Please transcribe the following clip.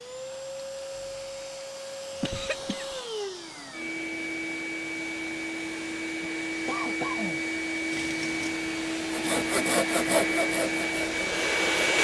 (no speech)